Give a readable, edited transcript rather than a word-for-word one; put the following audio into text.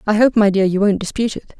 I hope, my dear, you won't dispute it.